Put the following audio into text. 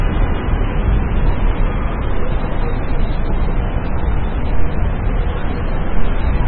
(no speech)